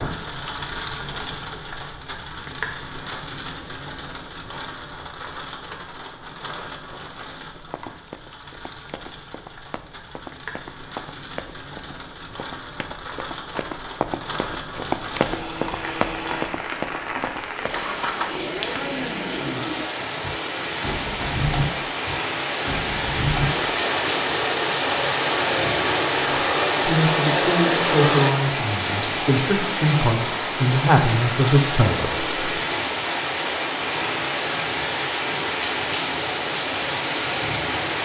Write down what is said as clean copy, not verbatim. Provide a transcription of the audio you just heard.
Consists in part in the happiness of his fellows.